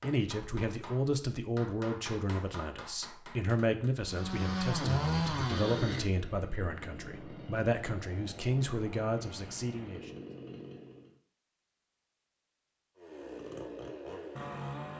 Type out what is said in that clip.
In Egypt, we have the oldest of the Old World children of Atlantis. In her magnificence, we have a testimony to the development attained by the parent country, by that country whose kings were the gods of succeeding nations.